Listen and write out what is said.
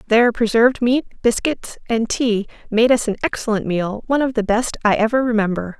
Their preserved meat, biscuits, and tea made us an excellent meal, one of the best I ever remember.